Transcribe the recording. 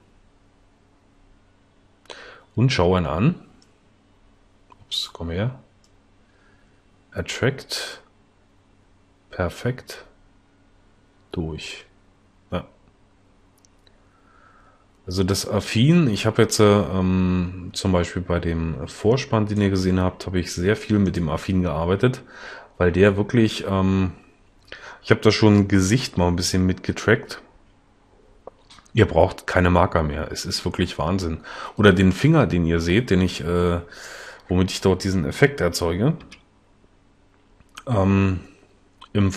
Und schauen an. Ups, komm her. Attract. Perfekt. Durch. Ja. Also das Affin, ich habe jetzt zum Beispiel bei dem Vorspann, den ihr gesehen habt, habe ich sehr viel mit dem Affin gearbeitet, weil der wirklich, ich habe da schon ein Gesicht mal ein bisschen mitgetrackt. Ihr braucht keine Marker mehr, es ist wirklich Wahnsinn. Oder den Finger, den ihr seht, den ich, womit ich dort diesen Effekt erzeuge. Im